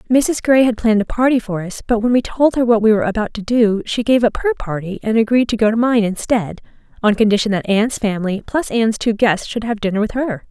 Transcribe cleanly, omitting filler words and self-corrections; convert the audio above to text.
Mrs. Gray had planned a party for us, but when we told her what we were about to do, she gave up her party and agreed to go to mine instead, on condition that Anne's family plus Anne's 2 guests should have dinner with her.